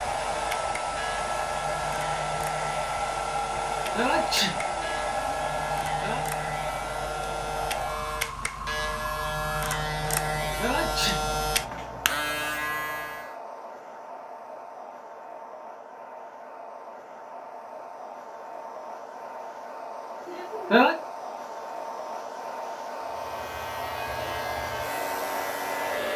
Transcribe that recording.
(no speech)